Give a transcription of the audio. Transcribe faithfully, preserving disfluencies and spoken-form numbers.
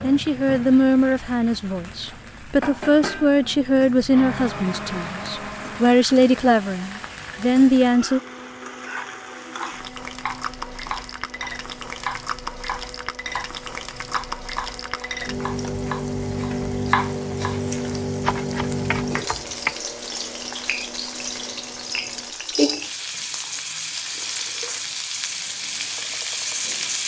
Then she heard the murmur of Hannah's voice, but the first word she heard was in her husband's tones. "Where is Lady Clavering?" Then the answer,